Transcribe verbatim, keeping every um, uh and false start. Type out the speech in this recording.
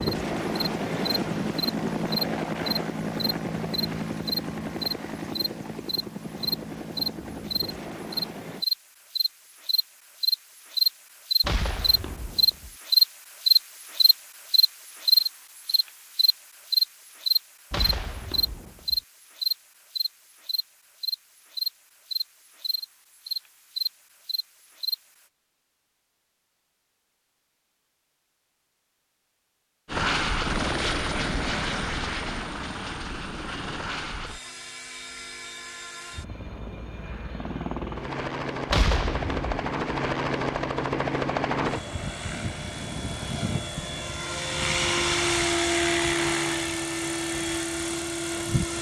(no speech)